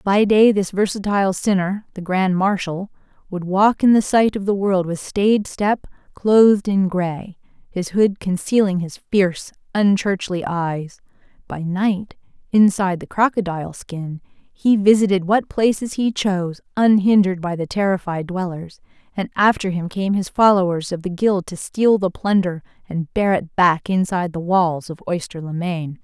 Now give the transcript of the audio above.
By day this versatile sinner, the Grand Marshal, would walk in the sight of the world with staid step, clothed in gray, his hood concealing his fierce, unchurchly eyes. By night, inside the crocodile skin, he visited what places he chose, unhindered by the terrified dwellers, and after him came his followers of the guild to steal the plunder and bear it back inside the walls of Oyster-le-Main.